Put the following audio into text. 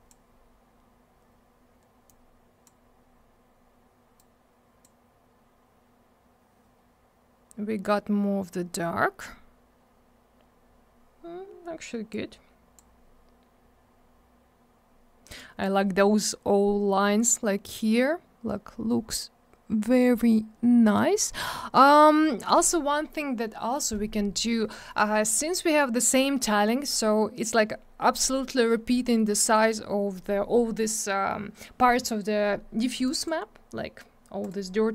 We got more of the dark. Actually good. I like those all lines like here, like looks very nice. Also one thing that also we can do, since we have the same tiling, so it's like absolutely repeating the size of the all this parts of the diffuse map, like all this dirt